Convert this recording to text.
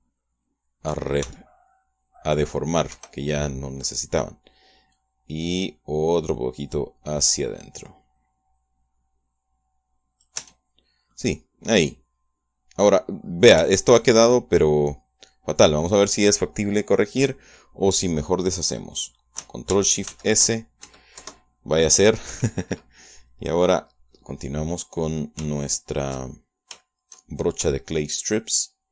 a deformar, que ya no necesitaban. Y otro poquito hacia adentro. Sí, ahí. Ahora, vea, esto ha quedado pero fatal. Vamos a ver si es factible corregir o si mejor deshacemos. Control Shift S. Vaya a ser. Y ahora continuamos con nuestra brocha de clay strips.